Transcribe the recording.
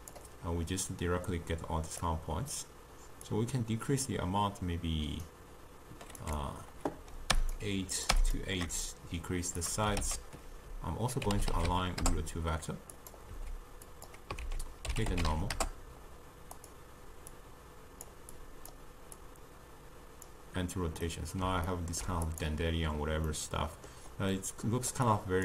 and we just directly get all discount points. So we can decrease the amount, maybe 8 to 8, decrease the size. I'm also going to align ruler to vector, hit the normal. Anti-rotation. So now I have this kind of dandelion, whatever stuff. It looks kind of very